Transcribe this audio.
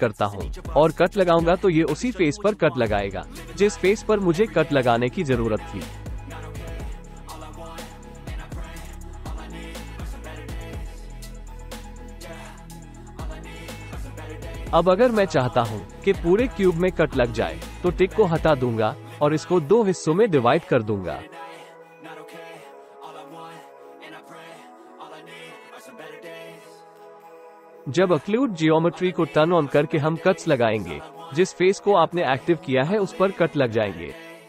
करता हूँ और कट लगाऊंगा तो ये उसी फेस पर कट लगाएगा जिस फेस पर मुझे कट लगाने की जरूरत थी। अब अगर मैं चाहता हूँ कि पूरे क्यूब में कट लग जाए तो टिक को हटा दूंगा और इसको 2 हिस्सों में डिवाइड कर दूंगा। जब ओक्लूड जियोमेट्री को टर्न ऑन करके हम कट्स लगाएंगे जिस फेस को आपने एक्टिव किया है उस पर कट लग जाएंगे।